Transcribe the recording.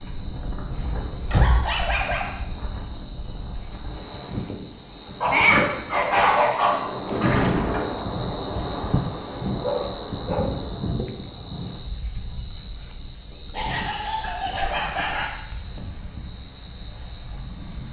(no speech)